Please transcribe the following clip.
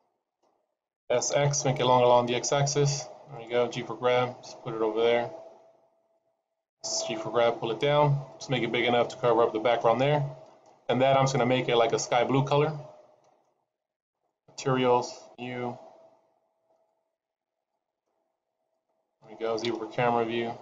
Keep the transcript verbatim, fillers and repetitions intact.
S X, make it long along the x-axis. There you go, G for grab, just put it over there. This is G for grab, pull it down. Just make it big enough to cover up the background there. And that I'm just going to make it like a sky blue color. Materials, new. There we go, Z for camera view.